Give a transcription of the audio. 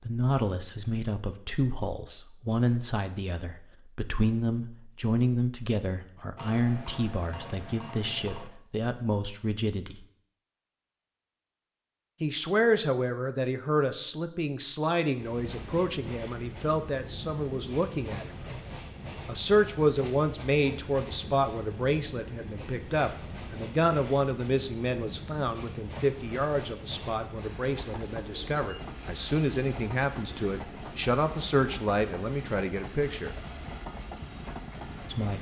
The Nautilus is made up of 2 hulls, one inside the other. Between them, joining them together, are iron T-bars that give this ship the utmost rigidity. He swears, however, that he heard a slipping, sliding noise approaching him, and he felt that someone was looking at him. A search was at once made toward the spot where the bracelet had been picked up, and the gun of one of the missing men was found within 50 yards of the spot where the bracelet had been discovered. As soon as anything happens to it, shut off the searchlight and let me try to get a picture. It's my